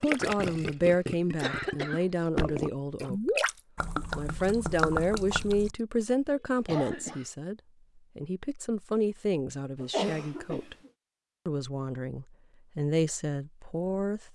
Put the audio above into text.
Towards autumn, the bear came back and lay down under the old oak. "My friends down there wish me to present their compliments," he said, and he picked some funny things out of his shaggy coat. I was wandering, and they said, "Poor